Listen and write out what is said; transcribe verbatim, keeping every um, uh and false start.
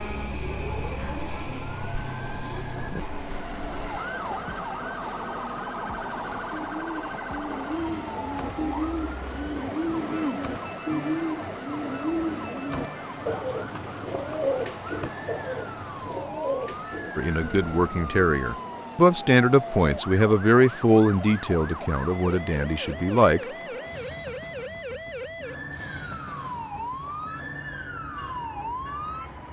In a good working terrier. Above standard of points, we have a very full and detailed account of what a dandy should be like.